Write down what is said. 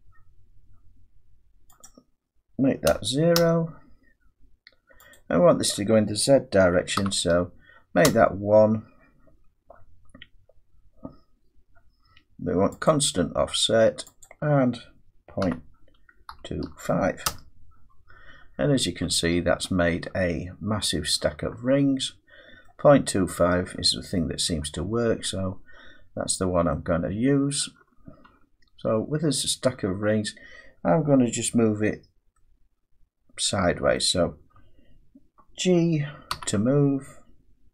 make that 0. I want this to go in the Z direction, so make that 1. We want constant offset and 0.25. And as you can see, that's made a massive stack of rings. 0.25 is the thing that seems to work, so that's the one I'm going to use. So with this stack of rings, I'm going to just move it sideways. So G to move,